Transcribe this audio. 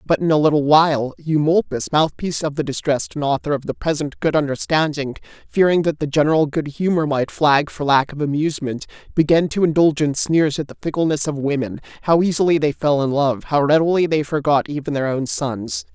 But in a little while, Eumolpus, mouthpiece of the distressed and author of the present good understanding, fearing that the general good humor might flag for lack of amusement, began to indulge in sneers at the fickleness of women, how easily they fell in love, how readily they forgot even their own sons.